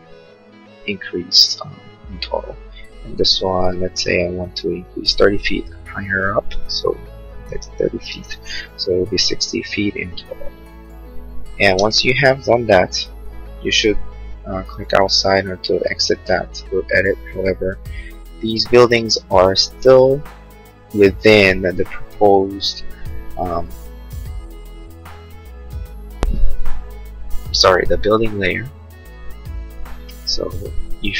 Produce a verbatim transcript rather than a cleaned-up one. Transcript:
increased um, in total. And this one, let's say I want to increase thirty feet higher up, so that's thirty feet, so it will be sixty feet in total. And once you have done that, you should uh, click outside or to exit that or edit. However, these buildings are still within the proposed um, sorry the building layer, so you